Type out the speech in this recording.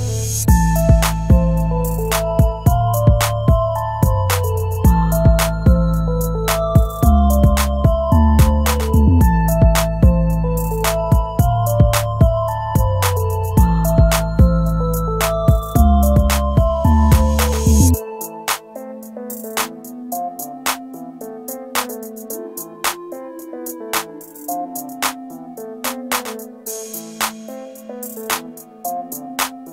(no speech)